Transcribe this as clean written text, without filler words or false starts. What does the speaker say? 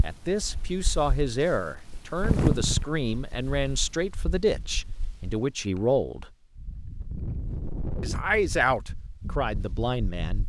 At this, Pew saw his error, turned with a scream, and ran straight for the ditch, into which he rolled. "His eyes out!" cried the blind man,